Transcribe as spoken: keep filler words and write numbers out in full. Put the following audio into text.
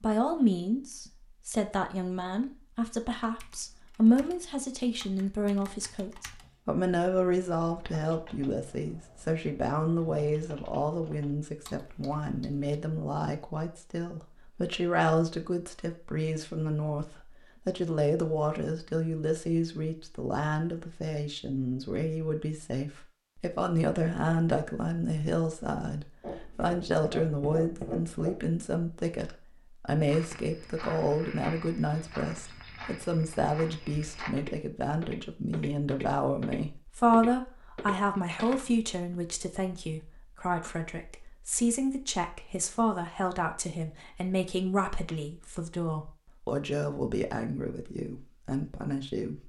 "By all means," said that young man, after perhaps a moment's hesitation in throwing off his coat. But Minerva resolved to help Ulysses, so she bound the ways of all the winds except one, and made them lie quite still. But she roused a good stiff breeze from the north, that should lay the waters till Ulysses reached the land of the Phaeacians, where he would be safe. If, on the other hand, I climb the hillside, find shelter in the woods, and sleep in some thicket, I may escape the cold and have a good night's rest, but some savage beast may take advantage of me and devour me." "Father, I have my whole future in which to thank you," cried Frederick, seizing the cheque his father held out to him and making rapidly for the door. "Or Jove will be angry with you and punish you."